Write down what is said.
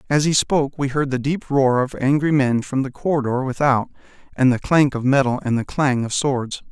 As he spoke, we heard the deep roar of angry men from the corridor without, and the clank of metal and the clang of swords.